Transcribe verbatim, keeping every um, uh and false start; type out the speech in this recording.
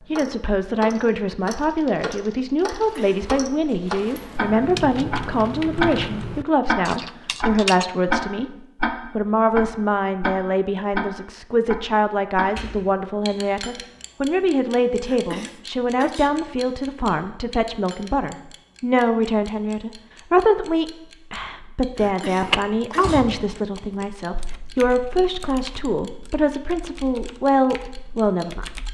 You don't suppose that I'm going to risk my popularity with these Newport ladies by winning, do you? Remember, Bunny, calm deliberation. Your gloves now, were her last words to me. What a marvelous mind there lay behind those exquisite childlike eyes of the wonderful Henrietta. When Ruby had laid the table, she went out down the field to the farm to fetch milk and butter. No, returned Henrietta, rather than we... But there, there, Bunny, I'll manage this little thing myself. You're a first-class tool, but as a principal, well, well, never mind.